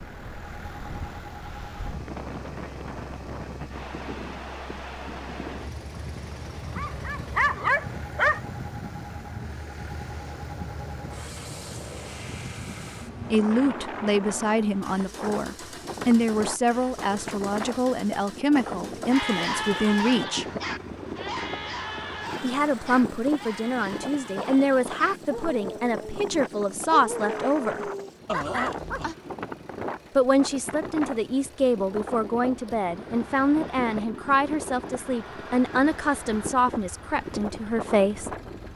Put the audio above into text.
A lute lay beside him on the floor, and there were several astrological and alchemical implements within reach. We had a plum pudding for dinner on Tuesday, and there was half the pudding and a pitcher full of sauce left over. But when she slipped into the east gable before going to bed and found that Anne had cried herself to sleep, an unaccustomed softness crept into her face.